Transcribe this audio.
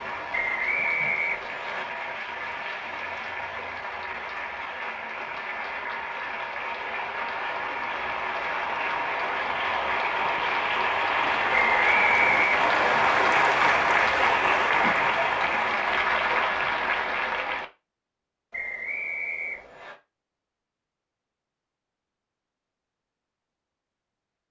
(no speech)